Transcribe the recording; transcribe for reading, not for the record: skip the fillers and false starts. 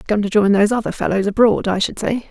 going to join those other fellows abroad, I should say.